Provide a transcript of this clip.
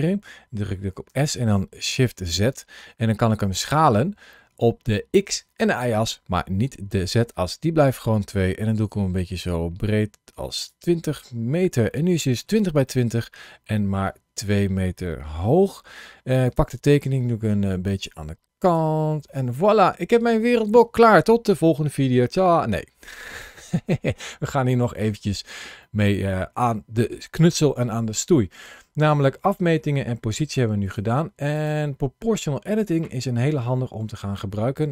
Dan druk ik op S en dan Shift Z. En dan kan ik hem schalen op de X en de Y-as, maar niet de Z-as. Die blijft gewoon 2. En dan doe ik hem een beetje zo breed als 20 meter. En nu is hij dus 20 bij 20 en maar 2 meter hoog. Ik pak de tekening, doe ik een beetje aan de kant. En voilà, ik heb mijn wereldblok klaar. Tot de volgende video. Tja, nee. We gaan hier nog eventjes mee aan de knutsel en aan de stoei. Namelijk afmetingen en positie hebben we nu gedaan. En proportional editing is een hele handig om te gaan gebruiken.